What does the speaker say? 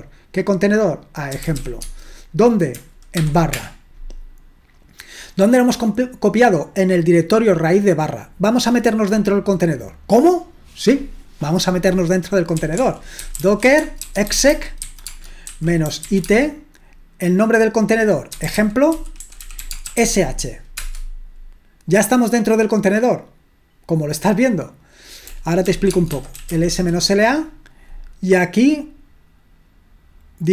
¿Qué contenedor? Ejemplo. ¿Dónde? En barra. ¿Dónde lo hemos copiado? En el directorio raíz de barra. Vamos a meternos dentro del contenedor. ¿Cómo? Sí, vamos a meternos dentro del contenedor. Docker exec -it, el nombre del contenedor, ejemplo, sh. Ya estamos dentro del contenedor, como lo estás viendo. Ahora te explico un poco. El s-la y aquí